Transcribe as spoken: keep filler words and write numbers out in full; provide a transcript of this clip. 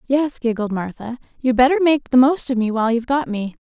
"Yes," giggled Martha. "You better make the most of me while you've got me."